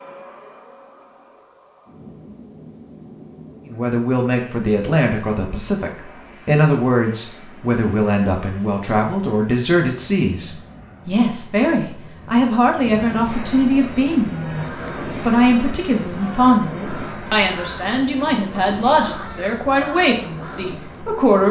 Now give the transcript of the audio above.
Whether we'll make for the Atlantic or the Pacific. In other words, whether we'll end up in well-traveled or deserted seas. Yes, very. I have hardly ever an opportunity of being there, but I am particularly fond of it. I understand you might have had lodgings there quite away from the sea, a quarter